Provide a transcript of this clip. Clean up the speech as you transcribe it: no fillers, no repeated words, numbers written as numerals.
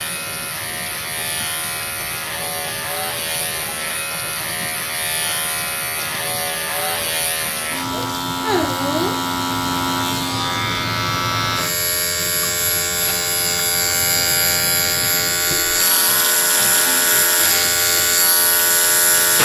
(no speech)